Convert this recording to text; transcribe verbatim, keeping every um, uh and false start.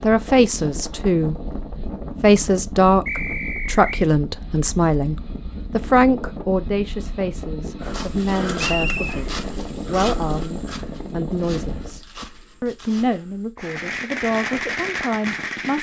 There are faces too, faces dark, truculent and smiling, the frank, audacious faces of men barefooted, well-armed and noiseless. It's known and recorded that the dog was at one time